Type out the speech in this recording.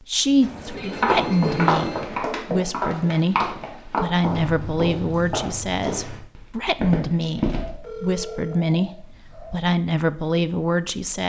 "She frightened me," whispered Minnie, "but I never believe a word she says." "Threatened me," whispered Minnie, "but I never believe a word she says."